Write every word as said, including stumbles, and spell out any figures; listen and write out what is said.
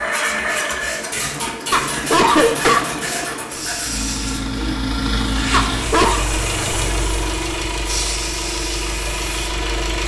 (no speech)